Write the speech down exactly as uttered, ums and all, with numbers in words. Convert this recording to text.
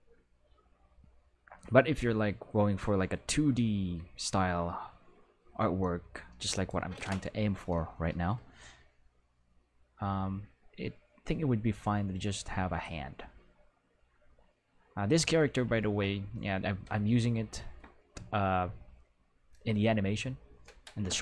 But if you're like going for like a two D style artwork, just like what I'm trying to aim for right now, um, it, I think it would be fine to just have a hand. Uh, this character, by the way, yeah, I'm, I'm using it uh, in the animation, in the